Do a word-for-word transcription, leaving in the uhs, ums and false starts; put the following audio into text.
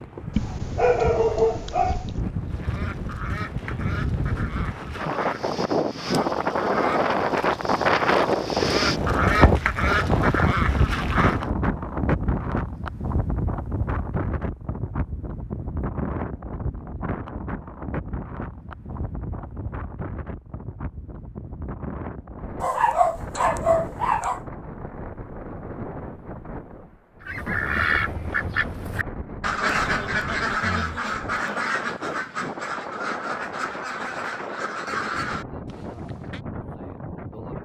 (no speech)